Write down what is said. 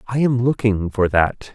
I am looking for that.